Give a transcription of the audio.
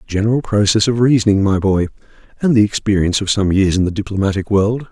General process of reasoning, my boy, and the experience of some years in the diplomatic world